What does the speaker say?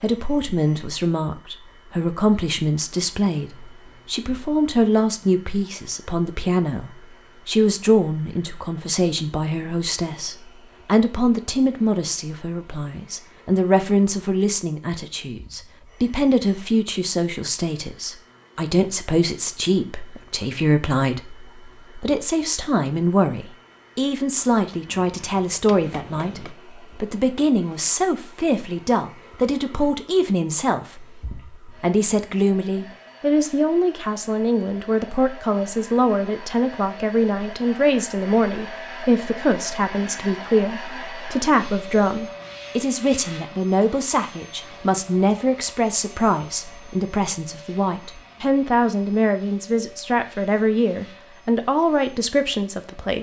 Her deportment was remarked, her accomplishments displayed. She performed her last new pieces upon the piano. She was drawn into conversation by her hostess, and upon the timid modesty of her replies and the reverence of her listening attitudes depended her future social status. "I don't suppose it's cheap," Octavia replied, "but it saves time and worry." Even slightly tried to tell a story that night, but the beginning was so fearfully dull that it appalled even himself, and he said gloomily, "It is the only castle in England where the portcullis is lowered at 10 o'clock every night and raised in the morning, if the coast happens to be clear, to tap of drum. It is written that the noble savage must never express surprise in the presence of the white. 10,000 Americans visit Stratford every year, and all write descriptions of the place.